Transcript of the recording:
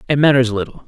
It matters little.